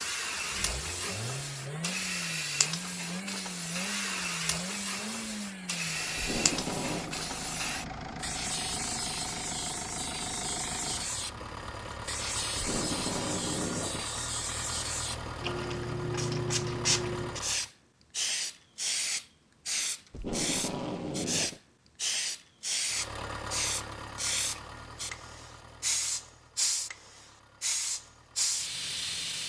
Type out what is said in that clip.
(no speech)